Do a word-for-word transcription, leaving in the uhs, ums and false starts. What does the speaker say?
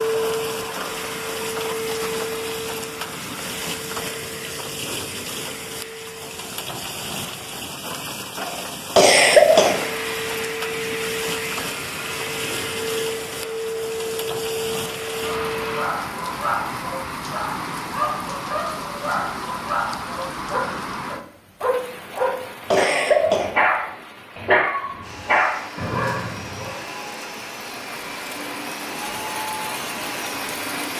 (no speech)